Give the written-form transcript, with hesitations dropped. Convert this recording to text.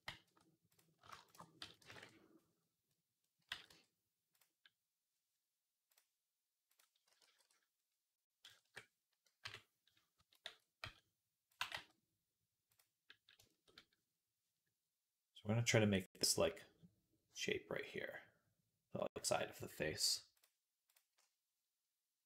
So we're going to try to make this like shape right here, the like side of the face.